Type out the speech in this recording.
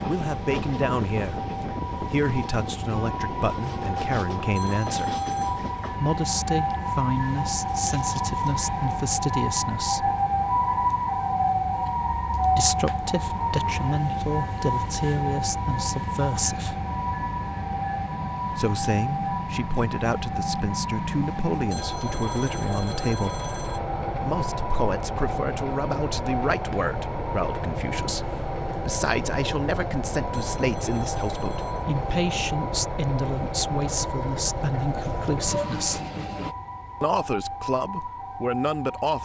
We'll have bacon down here." Here he touched an electric button, and Karen came in answer. Modesty, fineness, sensitiveness, and fastidiousness. Destructive, detrimental, deleterious, and subversive. So saying, she pointed out to the spinster 2 Napoleons, which were glittering on the table. "Most poets prefer to rub out the right word," growled Confucius. "Besides, I shall never consent to slates in this houseboat." Impatience, indolence, wastefulness, and inconclusiveness. "An author's club, where none but authors